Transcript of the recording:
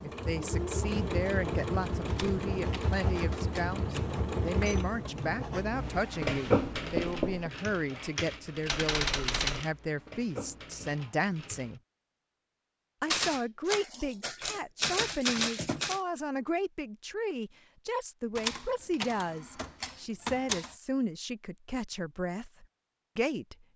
If they succeed there and get lots of booty and plenty of scalps, they may march back without touching you. They will be in a hurry to get to their villages and have their feasts and dancing." "I saw a great big cat sharpening his claws on a great big tree, just the way Pussy does," she said as soon as she could catch her breath. "Gate